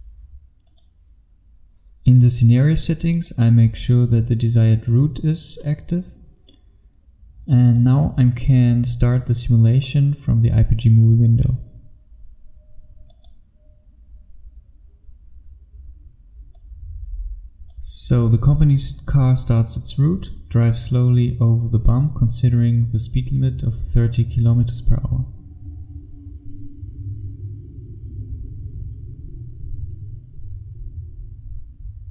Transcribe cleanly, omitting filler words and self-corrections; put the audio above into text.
In the scenario settings, I make sure that the desired route is active. And now I can start the simulation from the IPG movie window. So the company's car starts its route, drives slowly over the bump considering the speed limit of 30 km/h.